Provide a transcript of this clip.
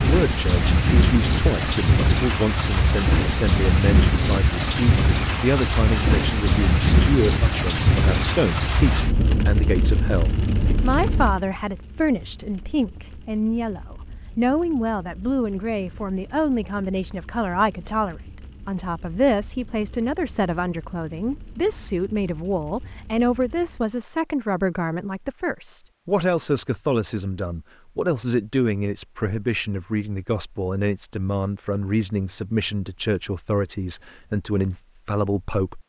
Word judge was used twice in the Bible, once in the Senate Assembly and then disciples Stephen. The other time in connection with the obscure utterance about a stone, Pete, and the gates of hell. My father had it furnished in pink and yellow, knowing well that blue and gray formed the only combination of color I could tolerate. On top of this, he placed another set of underclothing, this suit made of wool, and over this was a second rubber garment like the first. What else has Catholicism done? What else is it doing in its prohibition of reading the Gospel and in its demand for unreasoning submission to church authorities and to an infallible Pope?